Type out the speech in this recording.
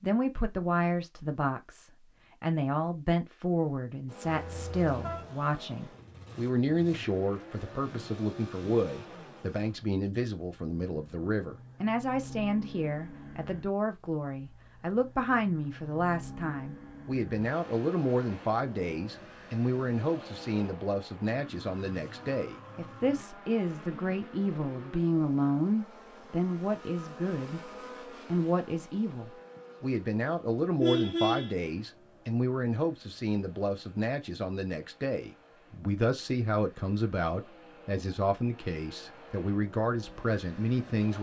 Then we put the wires to the box, and they all bent forward and sat still, watching. We were nearing the shore for the purpose of looking for wood, the banks being invisible from the middle of the river. And as I stand here, at the door of glory, I look behind me for the last time. We had been out a little more than 5 days, and we were in hopes of seeing the bluffs of Natchez on the next day. If this is the great evil of being alone, then what is good and what is evil? We had been out a little more than 5 days, and we were in hopes of seeing the bluffs of Natchez on the next day. We thus see how it comes about, as is often the case, that we regard as present many things